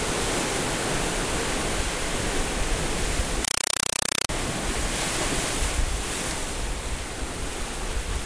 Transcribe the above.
(no speech)